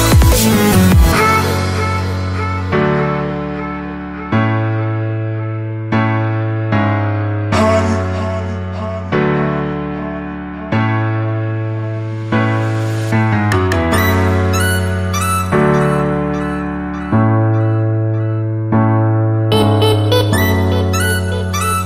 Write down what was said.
(no speech)